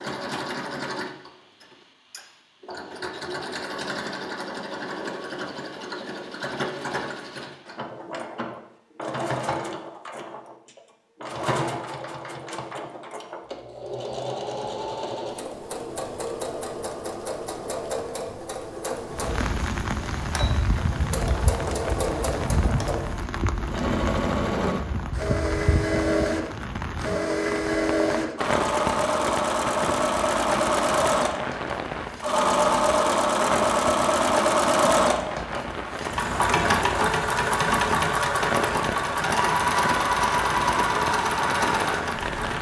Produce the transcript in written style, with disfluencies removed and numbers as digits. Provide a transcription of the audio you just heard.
(no speech)